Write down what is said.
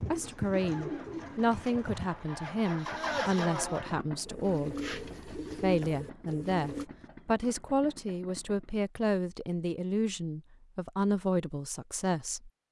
As to Kareem, nothing could happen to him unless what happens to all, failure and death, but his quality was to appear clothed in the illusion of unavoidable success.